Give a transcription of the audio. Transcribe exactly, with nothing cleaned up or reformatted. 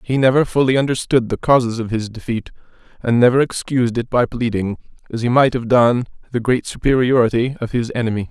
He never fully understood the causes of his defeat, and never excused it by pleading, as he might have done, the great superiority of his enemy.